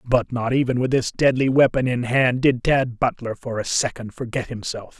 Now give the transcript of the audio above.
But not even with this deadly weapon in hand did Tad Butler for a second forget himself.